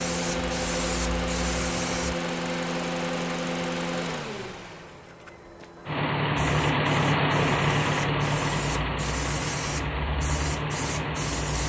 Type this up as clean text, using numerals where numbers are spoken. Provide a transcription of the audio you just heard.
(no speech)